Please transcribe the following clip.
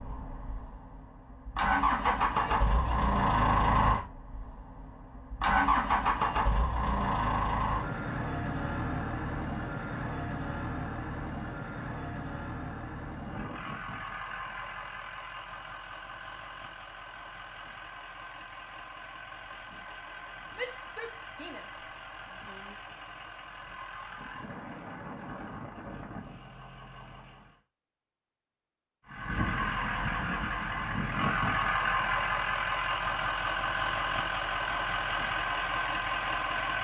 Mr. Penis.